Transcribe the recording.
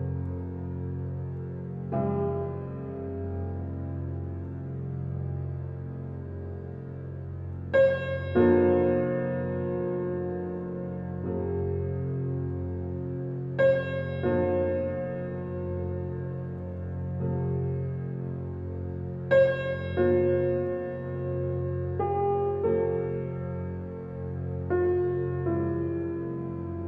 (no speech)